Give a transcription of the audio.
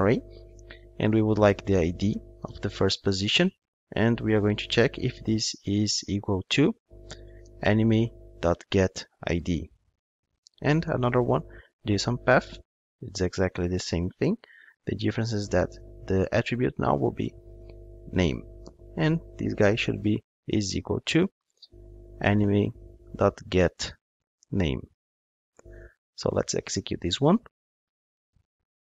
array, and we would like the ID of the first position, and we are going to check if this is equal to enemy.getID. And another one, JSON-path, it's exactly the same thing. The difference is that the attribute now will be name, and this guy should be is equal to enemy.getName. So let's execute this one.